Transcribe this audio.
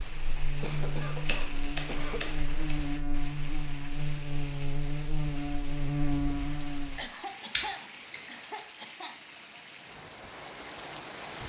(no speech)